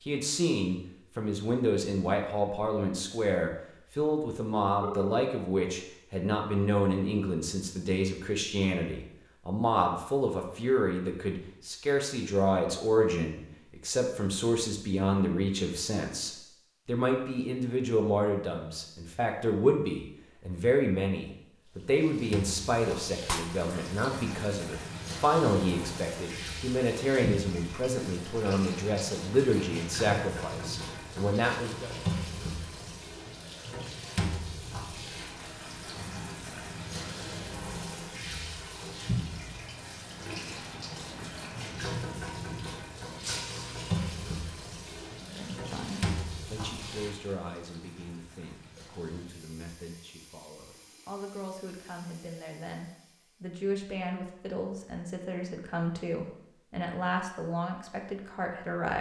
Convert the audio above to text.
He had seen, from his windows in Whitehall Parliament Square, filled with a mob the like of which had not been known in England since the days of Christianity, a mob full of a fury that could scarcely draw its origin except from sources beyond the reach of sense. There might be individual martyrdoms, in fact there would be, and very many, but they would be in spite of secular government, not because of it. Finally, he expected, humanitarianism would presently put on the dress of liturgy and sacrifice, and when that was done, her eyes and began to think, according to the method she followed. All the girls who had come had been there then. The Jewish band with fiddles and zithers had come too, and at last the long-expected cart had arrived.